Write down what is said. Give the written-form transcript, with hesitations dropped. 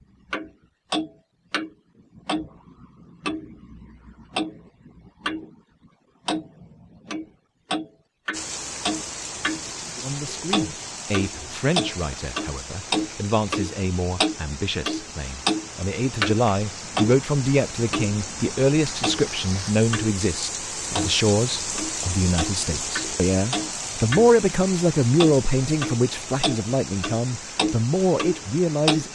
On the screen. A French writer, however, advances a more ambitious claim. On the 8th of July, he wrote from Dieppe to the king the earliest description known to exist of the shores of the United States. Yeah. The more it becomes like a mural painting from which flashes of lightning come, the more it realizes